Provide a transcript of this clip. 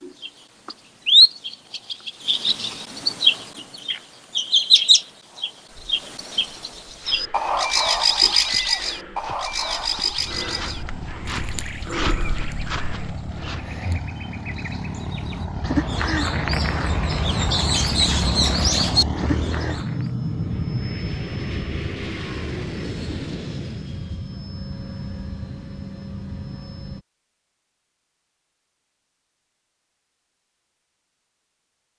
(no speech)